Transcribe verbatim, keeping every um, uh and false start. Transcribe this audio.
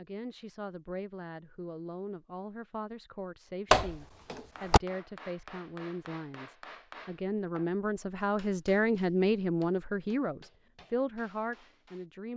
Again she saw the brave lad who, alone of all her father's court save she, had dared to face Count William's lions. Again the remembrance of how his daring had made him one of her heroes filled her heart, and a dream